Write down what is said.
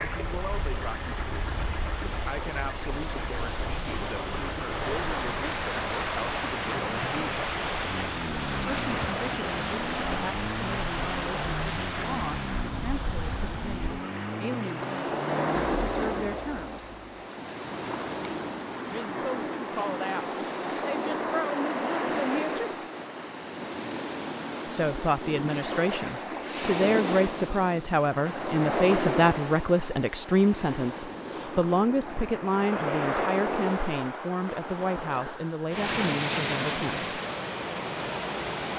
Below the Iraqi troops, I can absolutely guarantee you that prisoners will be released and worked out to the will of Jesus. A person convicted of witness who happens to commit a violation of British law can be transported to Virginia alien status there to serve their terms. These ghosts you called out, they just brought new goods in here too. So thought the administration. To their great surprise, however, in the face of that reckless and extreme sentence, the longest picket line of the entire campaign formed at the White House in the late afternoon of November 10th.